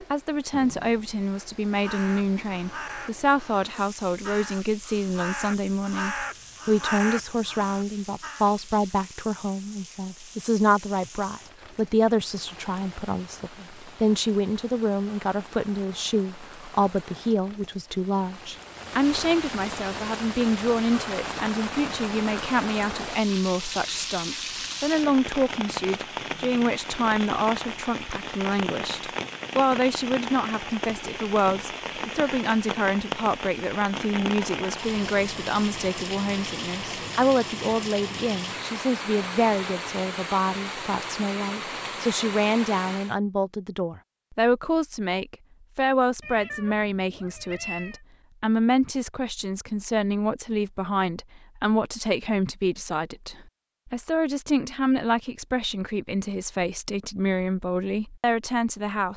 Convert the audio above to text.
As the return to Overton was to be made on the noon train, the Southard household rose in good season on Sunday morning. He turned his horse round and brought the false bride back to her home and said, "This is not the right bride. Let the other sister try and put on the slipper." Then she went into the room and got her foot into the shoe, all but the heel, which was too large. "I'm ashamed of myself for having been drawn into it, and in future you may count me out of any more such stunts." Then a long talk ensued, during which time the art of trunk packing languished; while, though she would not have confessed it for worlds, the throbbing undercurrent of heartbreak that ran through her music was filling Grace with unmistakable homesickness. "I will let the old lady in. She seems to be a very good sort of a body," thought Snow White. So she ran down and unbolted the door. There were calls to make, farewell spreads and merry-makings to attend, and momentous questions concerning what to leave behind and what to take home to be decided. "I saw a distinct Hamlet-like expression creep into his face," stated Miriam boldly, their return to the house.